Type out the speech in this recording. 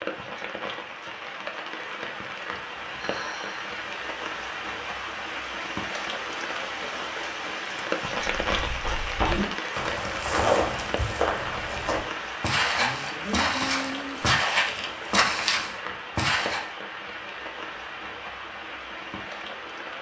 (no speech)